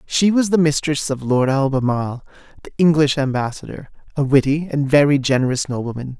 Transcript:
She was the mistress of Lord Albemarle, the English ambassador, a witty and very generous nobleman.